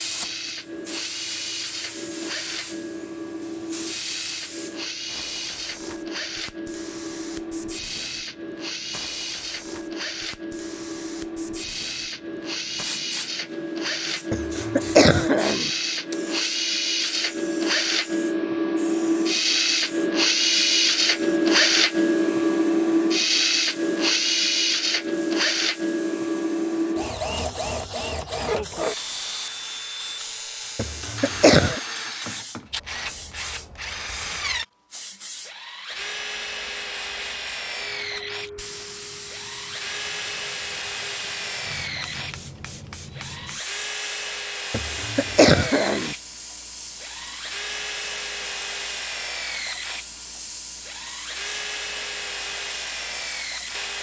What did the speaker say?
(no speech)